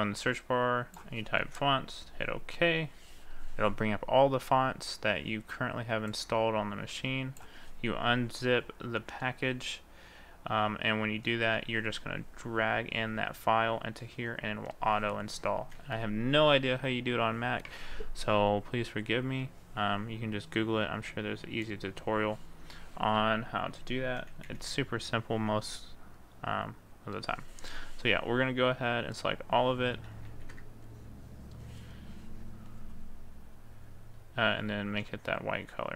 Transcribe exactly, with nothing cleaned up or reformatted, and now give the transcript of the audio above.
On the search bar, you type fonts, hit OK. It'll bring up all the fonts that you currently have installed on the machine. You unzip the package, um, and when you do that, you're just going to drag in that file into here and it will auto install. I have no idea how you do it on Mac, so please forgive me. Um, you can just Google it. I'm sure there's an easy tutorial on how to do that. It's super simple most um, of the time. So yeah, we're going to go ahead and select all of it. Uh, and then make it that white color.